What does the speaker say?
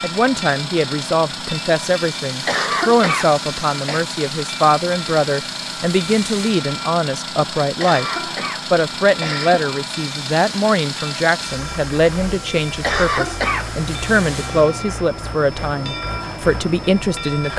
At one time he had resolved to confess everything, throw himself upon the mercy of his father and brother, and begin to lead an honest, upright life. But a threatening letter received that morning from Jackson had led him to change his purpose, and determined to close his lips for a time, for to be interested in the